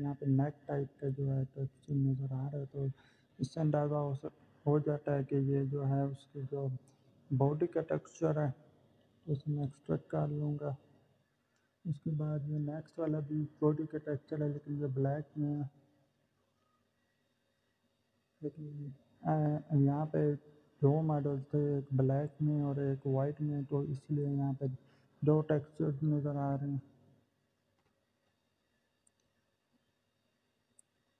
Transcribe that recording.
यहाँ पे नेक टाइप का जो है टचिंग नज़र आ रहा है। तो इससे अंदाज़ा हो जाता है कि ये जो है उसकी जो बॉडी का टेक्सचर है उसे मैं एक्सट्रैक्ट कर लूँगा। उसके बाद ये नेक्स्ट वाला भी बॉडी का टेक्सचर है लेकिन ये ब्लैक में है। लेकिन यहाँ पे 2 मॉडल्स थे, एक ब्लैक में और एक वाइट में, तो इसलिए यहाँ पे 2 टेक्सचर्स नज़र आ रहे हैं।